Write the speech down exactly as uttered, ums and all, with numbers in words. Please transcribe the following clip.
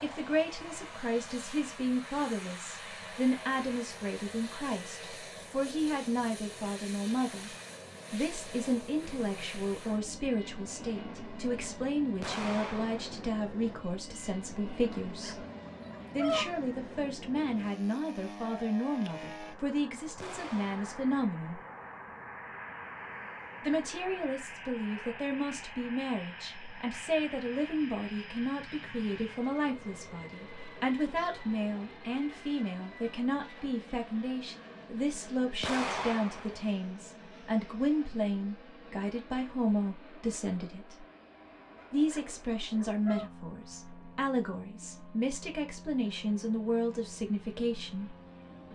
If the greatness of Christ is his being fatherless, then Adam is greater than Christ, for he had neither father nor mother. This is an intellectual or spiritual state, to explain which you are obliged to have recourse to sensible figures. Then surely the first man had neither father nor mother, for the existence of man is phenomenal. The materialists believe that there must be marriage, and say that a living body cannot be created from a lifeless body, and without male and female there cannot be fecundation. This slopes sharp down to the Thames, and Gwynplaine, guided by Homo, descended it. These expressions are metaphors, allegories, mystic explanations in the world of signification.